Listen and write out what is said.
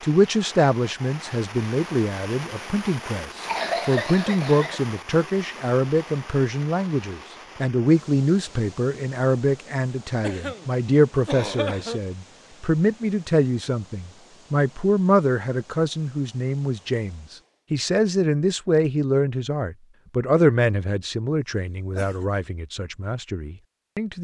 to which establishments has been lately added a printing press for printing books in the Turkish, Arabic, and Persian languages, and a weekly newspaper in Arabic and Italian. My dear Professor, I said, permit me to tell you something. My poor mother had a cousin whose name was James. He says that in this way he learned his art, but other men have had similar training without arriving at such mastery.